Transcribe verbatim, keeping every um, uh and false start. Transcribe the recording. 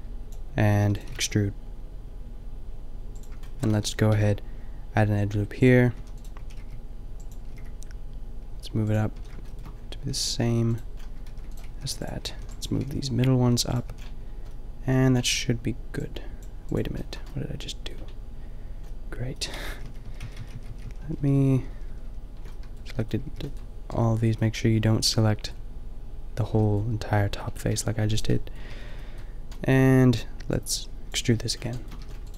and extrude. And let's go ahead, add an edge loop here. Let's move it up to be the same as that. Let's move these middle ones up, and that should be good. Wait a minute, what did I just do? Great. Let me select it, all of these. Make sure you don't select the whole entire top face like I just did. And let's extrude this again.